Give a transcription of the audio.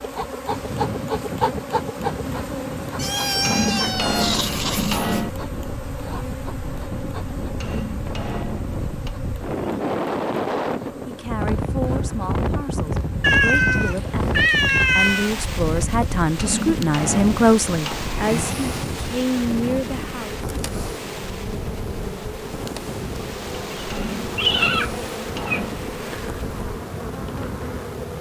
Small parcels with a great deal of effort, and the explorers had time to scrutinize him closely. As he came near the house,